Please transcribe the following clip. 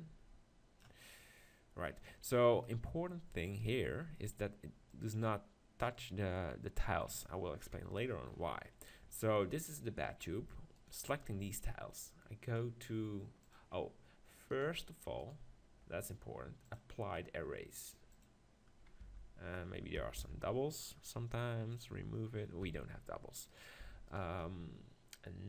Right, so important thing here is that it does not touch the tiles. I will explain later on why. So this is the bed tube. Selecting these tiles, I go to, first of all, that's important, applied erase. Maybe there are some doubles sometimes, remove it. We don't have doubles. And